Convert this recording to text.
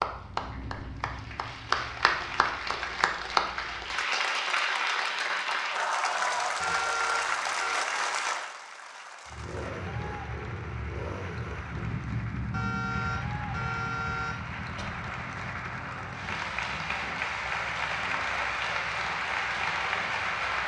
(no speech)